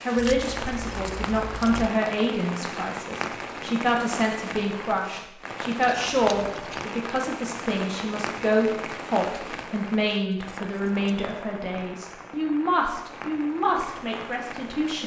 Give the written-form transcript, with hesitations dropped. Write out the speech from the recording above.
Her religious principles did not come to her aid in this crisis. She felt a sense of being crushed. She felt sure that because of this thing she must go halt and maimed for the remainder of her days. "You must make restitution!"